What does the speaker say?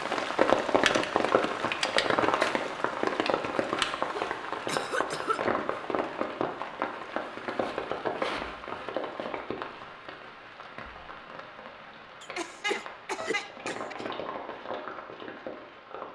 (no speech)